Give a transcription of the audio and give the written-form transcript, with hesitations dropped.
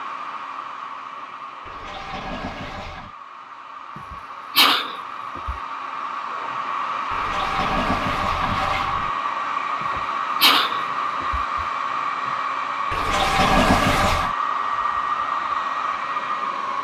(no speech)